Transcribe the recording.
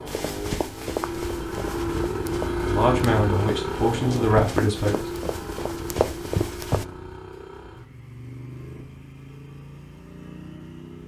A large mound on which the portions of the raft were disposed.